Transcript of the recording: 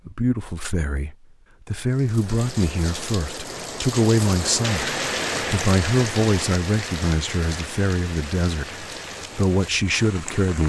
A beautiful fairy, the fairy who brought me here first, took away my sight, but by her voice I recognized her as the fairy of the desert, though what she should have carried me